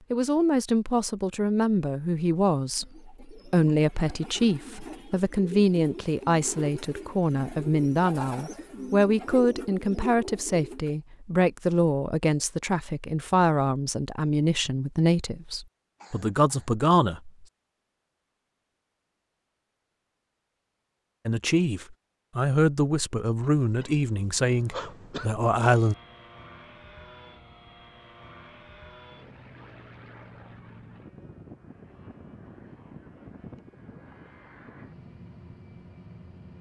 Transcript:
It was almost impossible to remember who he was. Only a petty chief of a conveniently isolated corner of Mindanao, where we could, in comparative safety, break the law against the traffic in firearms and ammunition with the natives. But the gods of Pagana can achieve. I heard the whisper of Rune at evening saying, "There are islands